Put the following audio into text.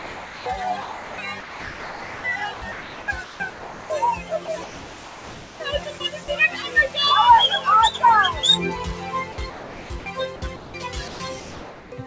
(no speech)